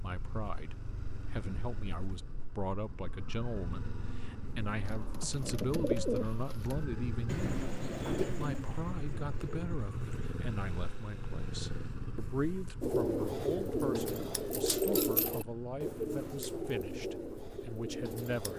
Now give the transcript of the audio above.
my pride. Heaven help me, I was brought up like a gentlewoman, and I have sensibilities that are not blunted even yet. My pride got the better of me, and I left my place. I breathed from her whole person the stupor of a life that was finished, and which had never